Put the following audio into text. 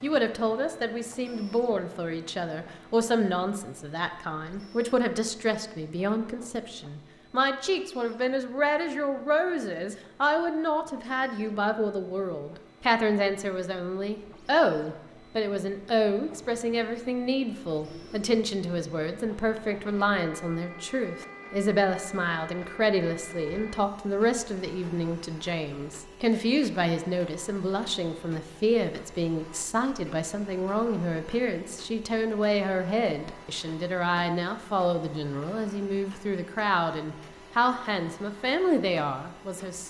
You would have told us that we seemed born for each other, or some nonsense of that kind, which would have distressed me beyond conception. My cheeks would have been as red as your roses. I would not have had you before the world. Catherine's answer was only, "Oh," but it was an "oh" expressing everything needful, attention to his words and perfect reliance on their truth. Isabella smiled incredulously and talked the rest of the evening to James, confused by his notice and blushing from the fear of its being excited by something wrong in her appearance. She turned away her head, and did her eye now follow the general as he moved through the crowd, and "How handsome a family they are," was her